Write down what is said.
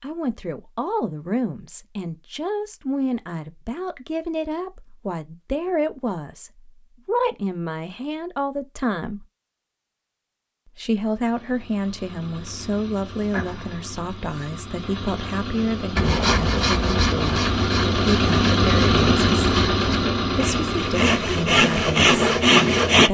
I went through all the rooms, and just when I'd about given it up, why, there it was, right in my hand all the time." She held out her hand to him with so lovely a look in her soft eyes that he felt happier than he had ever been before, even at the fairy dances. This was a different kind of happiness, and